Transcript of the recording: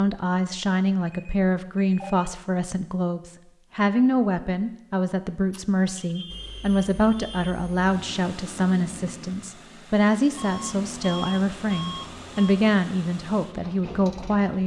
eyes shining like a pair of green phosphorescent globes. Having no weapon, I was at the brute's mercy, and was about to utter a loud shout to summon assistance. But as he sat so still, I refrained, and began even to hope that he would go quietly